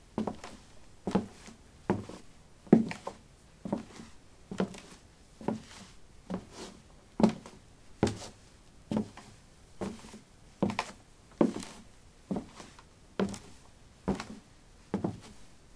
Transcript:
(no speech)